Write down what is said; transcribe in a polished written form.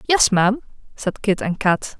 Yes, ma'am, said Kit and Kat.